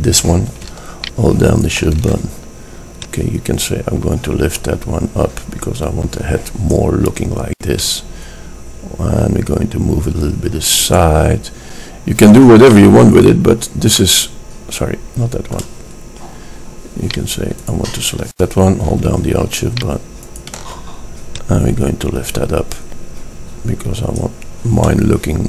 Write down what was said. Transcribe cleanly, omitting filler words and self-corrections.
this one, hold down the shift button. Okay, you can say I'm going to lift that one up because I want the head more looking like this. And we're going to move it a little bit aside. You can do whatever you want with it, but this is, sorry, not that one. You can say I want to select that one, hold down the Alt Shift button, and we're going to lift that up because I want mine looking